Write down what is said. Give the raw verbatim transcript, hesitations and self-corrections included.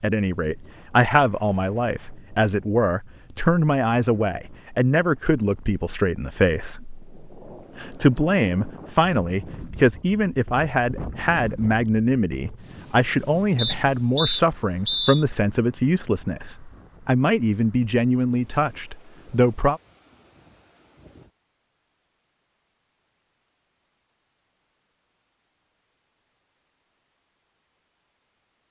At any rate, I have all my life, as it were, turned my eyes away, and never could look people straight in the face. To blame, finally, because even if I had had magnanimity, I should only have had more suffering from the sense of its uselessness. I might even be genuinely touched, though probably